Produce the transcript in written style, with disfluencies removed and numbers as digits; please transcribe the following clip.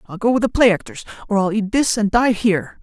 I'll go with the play actors, or I'll eat this and die here.